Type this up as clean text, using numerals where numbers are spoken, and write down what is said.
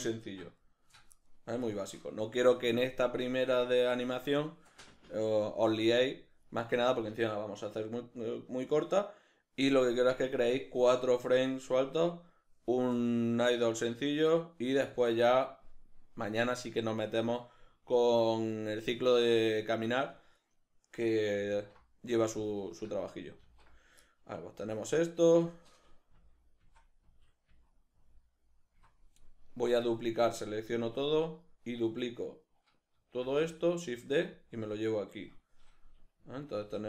sencillo. Es muy básico. No quiero que en esta primera de animación os liéis, más que nada porque encima la vamos a hacer muy corta. Y lo que quiero es que creéis 4 frames sueltos, un idle sencillo y después ya mañana sí que nos metemos con el ciclo de caminar que lleva su trabajillo. Vale, pues tenemos esto. Voy a duplicar, selecciono todo y duplico todo esto, Shift D y me lo llevo aquí. Entonces tenemos